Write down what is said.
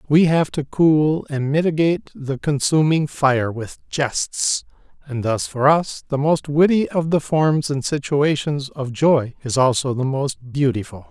We have to cool and mitigate the consuming fire with jests, and thus for us, the most witty of the forms and situations of joy is also the most beautiful.